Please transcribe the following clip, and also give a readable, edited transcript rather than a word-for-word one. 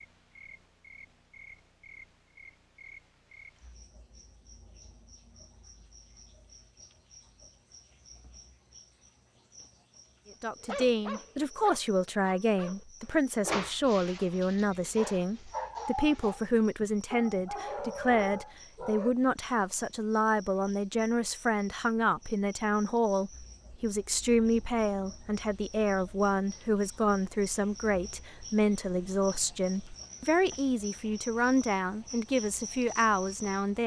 Dr. Dean. But of course you will try again. The princess will surely give you another sitting. The people for whom it was intended declared they would not have such a libel on their generous friend hung up in their town hall. He was extremely pale and had the air of one who has gone through some great mental exhaustion. Very easy for you to run down and give us a few hours now and then.